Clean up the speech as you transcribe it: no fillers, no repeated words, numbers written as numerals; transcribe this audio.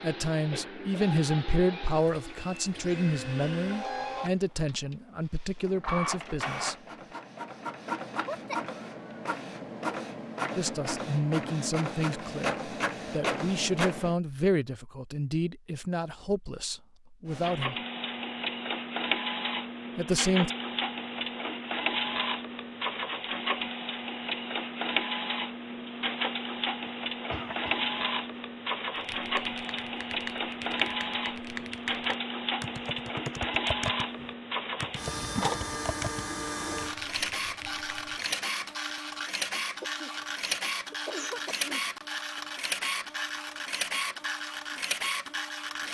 At times, even his impaired power of concentrating his memory and attention on particular points of business assist us in making some things clear that we should have found very difficult, indeed, if not hopeless, without him. At the same time,